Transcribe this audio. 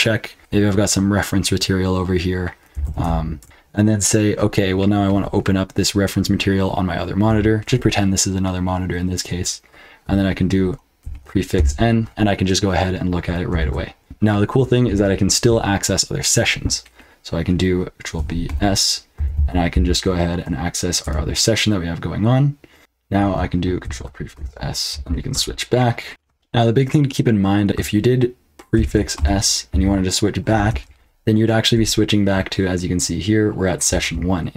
check. Maybe I've got some reference material over here. And then say, okay, well now I want to open up this reference material on my other monitor. Just pretend this is another monitor in this case. And then I can do prefix n, and I can just go ahead and look at it right away. Now the cool thing is that I can still access other sessions. So I can do Control-B-S, and I can just go ahead and access our other session that we have going on. Now I can do Control-Prefix-S, and we can switch back. Now the big thing to keep in mind, if you did prefix S and you wanted to switch back, then you'd actually be switching back to, as you can see here, we're at session 1